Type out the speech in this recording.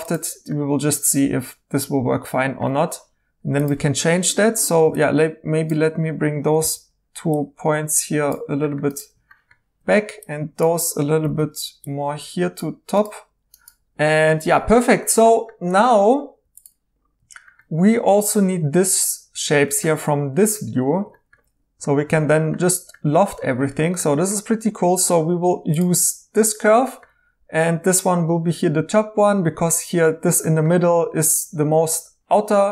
it. We will just see if this will work fine or not. And then we can change that. So yeah, maybe let me bring those 2 points here a little bit back and those a little bit more here to top. And yeah, perfect. So now we also need this shapes here from this view. So we can then just loft everything. So this is pretty cool. So we will use this curve and this one will be here the top one, because here this in the middle is the most outer